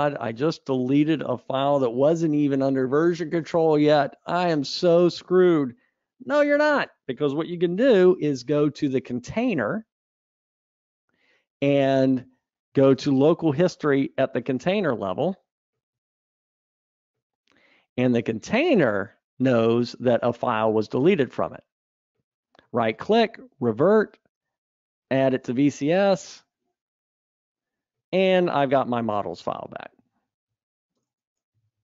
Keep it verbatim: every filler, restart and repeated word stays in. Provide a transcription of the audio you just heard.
I just deleted a file that wasn't even under version control yet. I am so screwed. No, you're not, because what you can do is go to the container and go to local history at the container level. And the container knows that a file was deleted from it. Right click, revert, add it to V C S, and I've got my models file back.